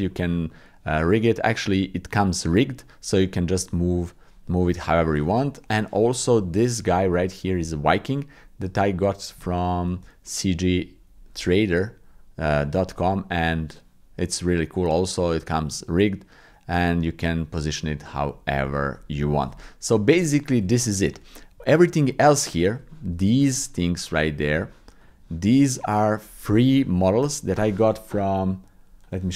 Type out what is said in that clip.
You can rig it. Actually, it comes rigged, so you can just move it however you want. And also this guy right here is a Viking that I got from cgtrader.com, and it's really cool. Also, it comes rigged and you can position it however you want. So basically this is it. Everything else here, these things right there, these are free models that I got from, let me